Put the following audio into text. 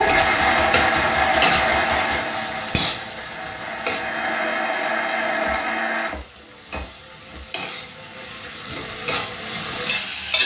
(no speech)